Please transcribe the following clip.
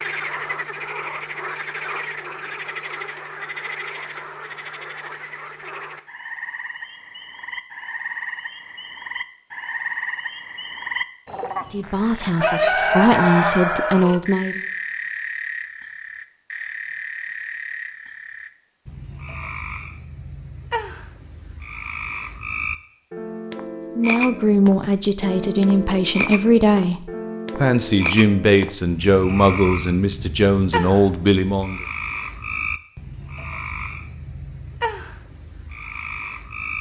The bathhouse is frightening, said an old maid. Nell grew more agitated and impatient every day. Fancy Jim Bates and Joe Muggles and Mr. Jones and old Billy Mond.